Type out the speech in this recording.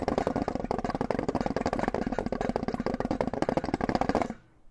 (no speech)